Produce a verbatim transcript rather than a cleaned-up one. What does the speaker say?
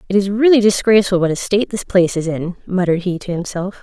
"It is really disgraceful what a state this place is in," muttered he to himself.